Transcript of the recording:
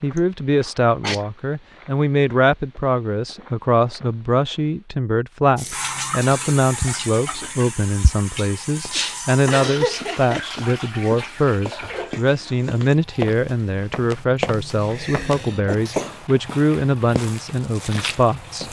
He proved to be a stout walker, and we made rapid progress across a brushy, timbered flat, and up the mountain slopes, open in some places, and in others thatched with dwarf firs, resting a minute here and there to refresh ourselves with huckleberries which grew in abundance in open spots.